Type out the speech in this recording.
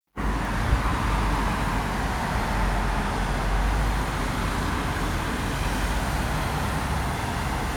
(no speech)